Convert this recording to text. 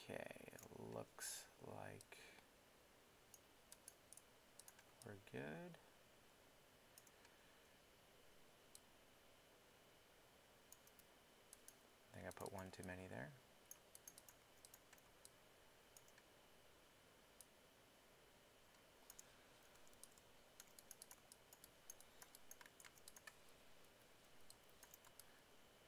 Okay, looks like we're good. I think I put one too many there.